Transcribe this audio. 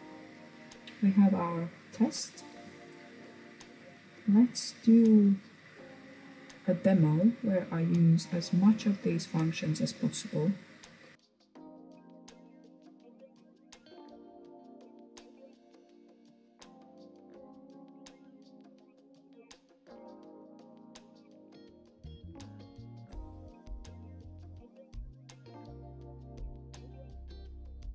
we have our test. Let's do a demo where I use as much of these functions as possible.